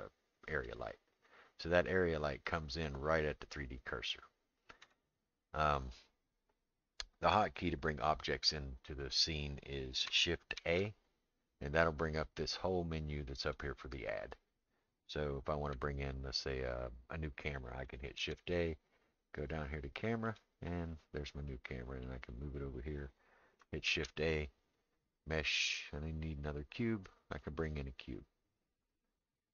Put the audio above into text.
area light. So that area light comes in right at the 3D cursor. The hotkey to bring objects into the scene is Shift A, and that'll bring up this whole menu that's up here for the add. So if I want to bring in, let's say, a new camera, I can hit Shift A, go down here to camera, and there's my new camera, and I can move it over here, hit Shift A, mesh, and I need another cube, I can bring in a cube.